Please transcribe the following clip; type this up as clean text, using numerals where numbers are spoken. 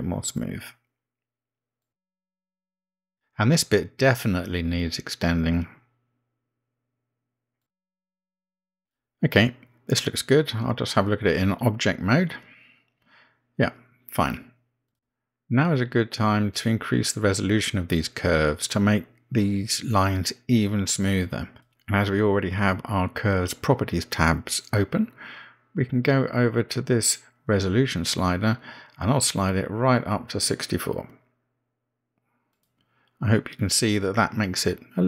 more smooth. And this bit definitely needs extending. Okay, this looks good. I'll just have a look at it in object mode. Yeah, fine. Now is a good time to increase the resolution of these curves to make these lines even smoother. And as we already have our curves properties tabs open, we can go over to this resolution slider and I'll slide it right up to 64. I hope you can see that that makes it a